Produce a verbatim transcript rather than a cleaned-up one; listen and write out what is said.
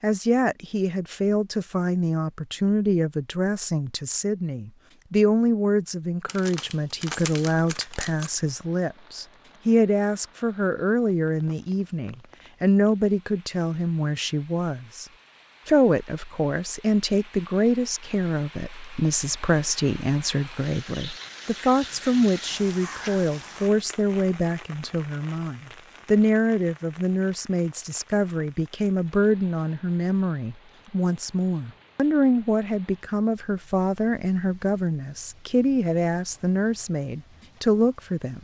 As yet, he had failed to find the opportunity of addressing to Sidney the only words of encouragement he could allow to pass his lips. He had asked for her earlier in the evening, and nobody could tell him where she was. "Show it, of course, and take the greatest care of it," Missus Presty answered gravely. The thoughts from which she recoiled forced their way back into her mind. The narrative of the nursemaid's discovery became a burden on her memory once more. Wondering what had become of her father and her governess, Kitty had asked the nursemaid to look for them.